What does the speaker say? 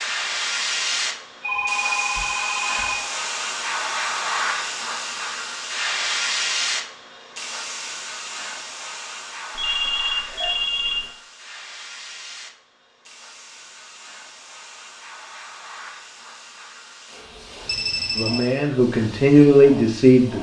The man who continually deceived the